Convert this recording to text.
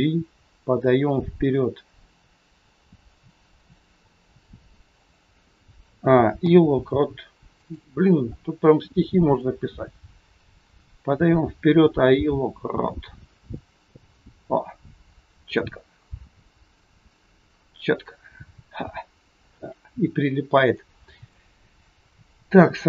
И подаем вперед. Илок от... Блин, тут прям стихи можно писать. Подаем вперед аилок рот. О, четко. Четко. И прилипает. Так,